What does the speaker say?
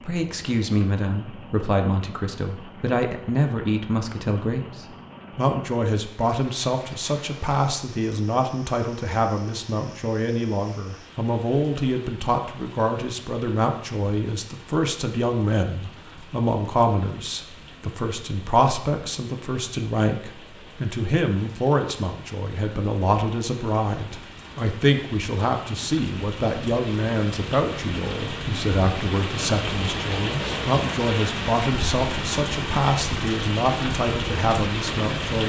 "Pray excuse me, madame," replied Monte Cristo, "but I never eat muscatel grapes." Mountjoy has brought himself to such a pass that he is not entitled to have a Miss Mountjoy any longer. From of old he had been taught to regard his brother Mountjoy as the first of young men among commoners, the first in prospects and the first in rank, and to him Florence Mountjoy had been allotted as a bride. "I think we shall have to see what that young man's about, you know," he said afterward to Septimus Jones. Mountjoy has brought himself to such a pass that he is not entitled to have a Miss Mountjoy